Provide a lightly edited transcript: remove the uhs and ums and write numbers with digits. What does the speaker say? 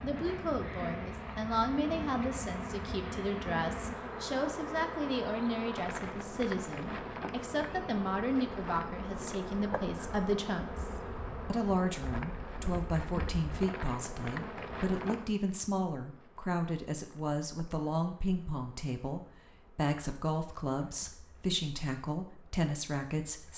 The Blue Coat Boys, and long may they have the sense to keep to their dress, show us exactly the ordinary dress of the citizen, except that the modern knickerbocker has taken the place of the trunks. Not a large room, 12 by 14 feet possibly, but it looked even smaller, crowded as it was with the long ping-pong table, bags of golf clubs, fishing tackle, tennis rackets,